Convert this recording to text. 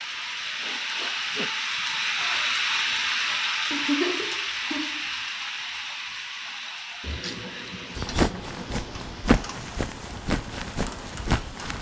(no speech)